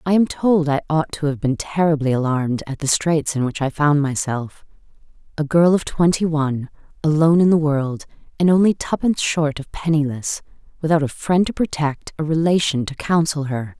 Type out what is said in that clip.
I am told I ought to have been terribly alarmed at the straits in which I found myself. A girl of 21, alone in the world, and only 2pence short of penniless, without a friend to protect, a relation to counsel her.